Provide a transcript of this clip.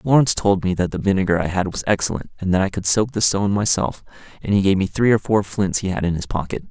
Lawrence told me that the vinegar I had was excellent and that I could soak the stone myself, and he gave me 3 or 4 flints he had in his pocket.